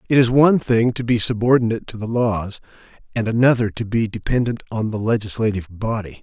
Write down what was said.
It is one thing to be subordinate to the laws, and another to be dependent on the legislative body.